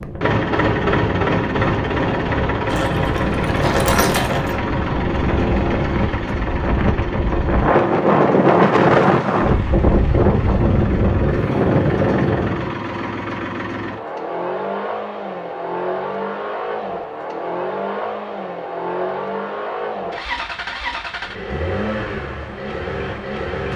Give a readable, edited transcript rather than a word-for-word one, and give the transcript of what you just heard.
(no speech)